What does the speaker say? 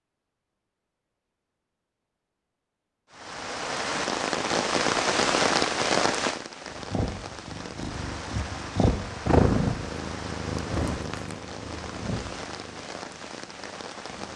(no speech)